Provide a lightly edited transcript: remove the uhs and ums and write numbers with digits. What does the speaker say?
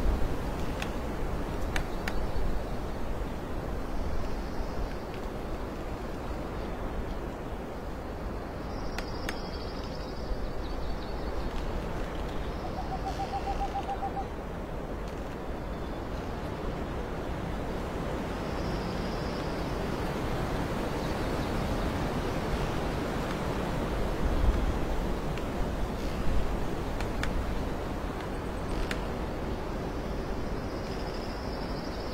(no speech)